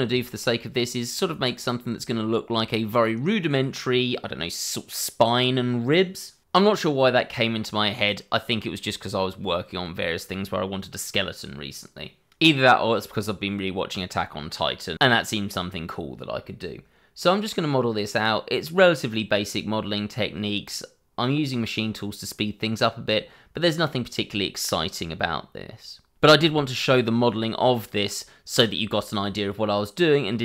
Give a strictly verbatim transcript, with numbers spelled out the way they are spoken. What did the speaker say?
to do for the sake of this is sort of make something that's going to look like a very rudimentary, I don't know, sort of spine and ribs. I'm not sure why that came into my head. I think it was just because I was working on various things where I wanted a skeleton recently. Either that or it's because I've been rewatching Attack on Titan, and that seemed something cool that I could do. So I'm just going to model this out. It's relatively basic modelling techniques. I'm using machine tools to speed things up a bit, but there's nothing particularly exciting about this. But I did want to show the modelling of this so that you got an idea of what I was doing and